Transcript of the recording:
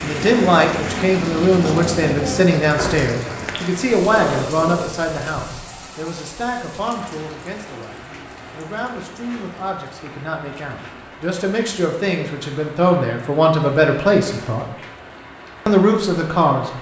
In the dim light which came from the room in which they had been sitting downstairs, he could see a wagon drawn up beside the house. There was a stack of farm tools against the wagon, and the ground was strewn with objects he could not make out. Just a mixture of things which had been thrown there for want of a better place, he thought. On the roofs of the cars